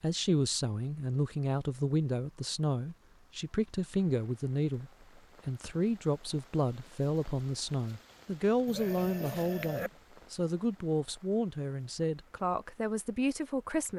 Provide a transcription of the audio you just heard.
As she was sewing and looking out of the window at the snow, she pricked her finger with the needle, and 3 drops of blood fell upon the snow. The girl was alone the whole day, so the good dwarfs warned her and said, "Clock, there was the beautiful Christmas